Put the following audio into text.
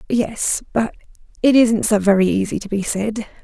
Yes, but it isn't so very easy to be said.